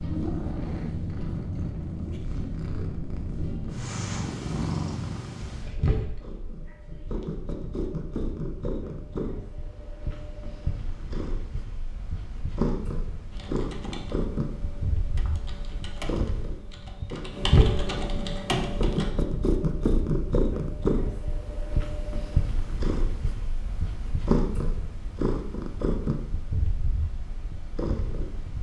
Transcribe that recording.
(no speech)